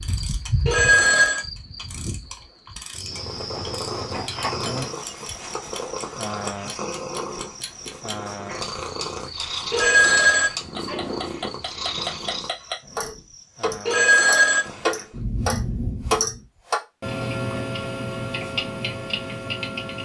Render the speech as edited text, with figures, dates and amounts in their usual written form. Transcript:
(no speech)